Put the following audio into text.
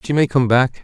She may come back.